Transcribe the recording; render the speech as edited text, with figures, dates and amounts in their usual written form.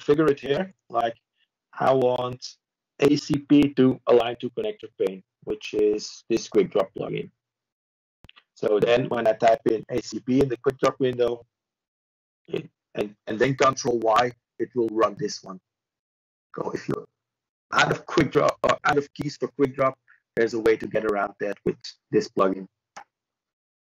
figure it here. Like I want ACP to align to connector pane, which is this quick drop plugin. So then when I type in ACP in the quick drop window, and then Control Y, it will run this one. So if you're out of quick drop or out of keys for quick drop, there's a way to get around that with this plugin.